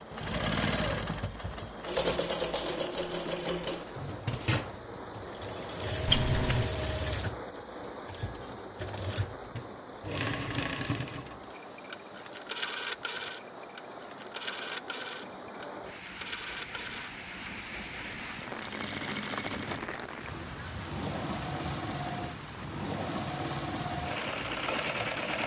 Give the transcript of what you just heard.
(no speech)